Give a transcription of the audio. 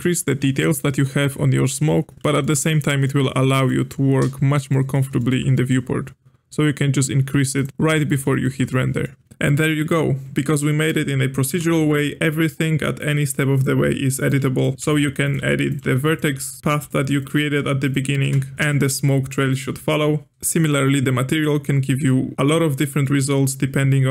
increase the details that you have on your smoke, but at the same time it will allow you to work much more comfortably in the viewport. So you can just increase it right before you hit render. And there you go. Because we made it in a procedural way, everything at any step of the way is editable. So you can edit the vertex path that you created at the beginning, and the smoke trail should follow. Similarly, the material can give you a lot of different results depending